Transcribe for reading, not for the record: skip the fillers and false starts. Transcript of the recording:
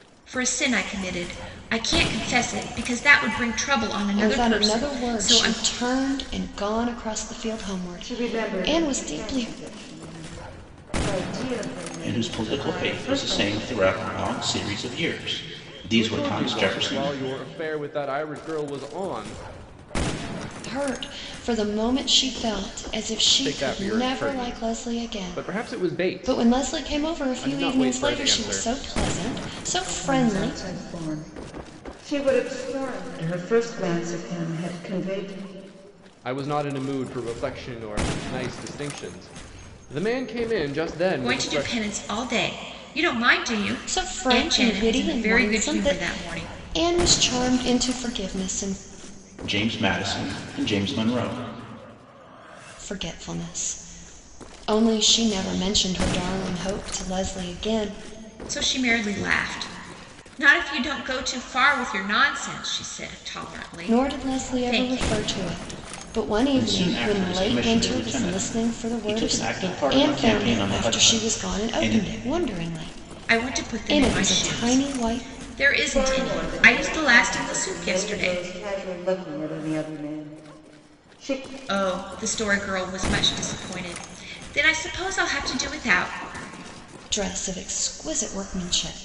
For a sin I committed. I can't confess it, because that would bring trouble on another person. And without another word, so she turned and gone across the field homeward. Anne was deeply... And whose political faith was the same throughout a long series of years. These were Thomas Jefferson. While your affair with that Irish girl was on. Hurt for the moment she felt as if she could never like Leslie again. But perhaps it was bait. But when Leslie came over a few evenings later, she was so pleasant, so friendly. She would have sworn that her first glance at him had conveyed. I was not in a mood for reflection or nice distinctions. The man came in just then. Going to do penance all day. You don't mind, do you? So frank and witty and very good humor that morning. Anne was charmed into forgiveness and James Madison and James Monroe. Forgetfulness. Only she never mentioned her darling Hope to Leslie again. So she merely laughed. Not if you don't go too far with your nonsense, she said tolerantly. Nor did Leslie ever refer to it. But one evening, when late winter was listening for the words, Anne found it after she was gone and opened it, wonderingly. I want to put them in my shoes. In it was a tiny white... There isn't any. I used the last in the soup yesterday. Oh, the story girl was much disappointed. Then I suppose I'll have to do without. Dress of exquisite workmanship.